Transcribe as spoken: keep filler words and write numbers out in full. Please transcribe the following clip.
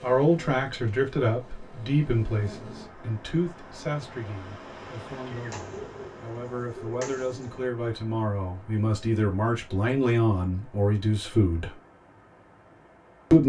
Our old tracks are drifted up, deep in places, and toothed sastrugi have formed over. However, if the weather doesn't clear by tomorrow, we must either march blindly on or reduce food.